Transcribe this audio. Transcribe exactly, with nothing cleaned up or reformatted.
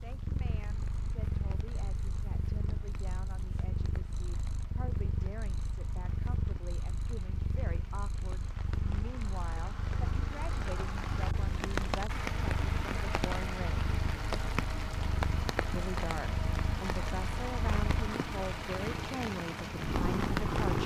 Thank you, ma'am, said Toby as he sat timidly down on the edge of the seat, hardly daring to sit back comfortably and feeling very awkward. Meanwhile, but congratulating himself on being thus protected from the pouring rain. Really dark, and the vessel around him told very plainly that the time for departure